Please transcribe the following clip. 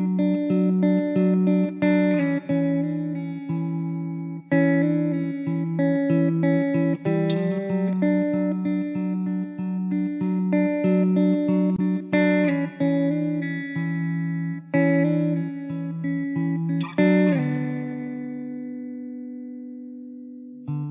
(no speech)